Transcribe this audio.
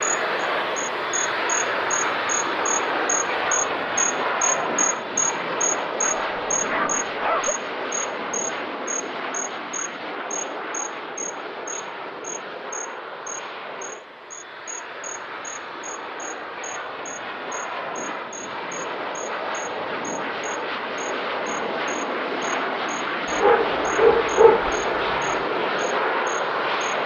(no speech)